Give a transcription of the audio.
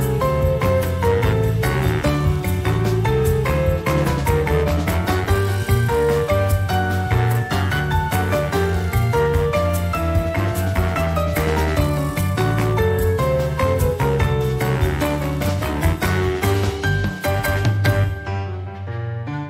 (no speech)